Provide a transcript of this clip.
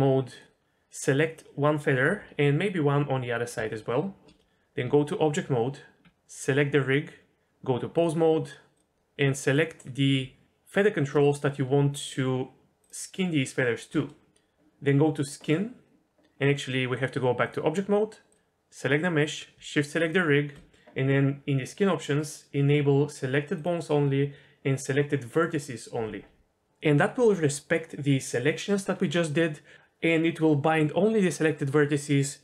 mode, select one feather and maybe one on the other side as well. Then go to object mode, select the rig, go to pose mode and select the feather controls that you want to skin these feathers to. Then go to skin, and actually we have to go back to object mode, select the mesh, shift select the rig, and then in the skin options, enable selected bones only and selected vertices only. And that will respect the selections that we just did, and it will bind only the selected vertices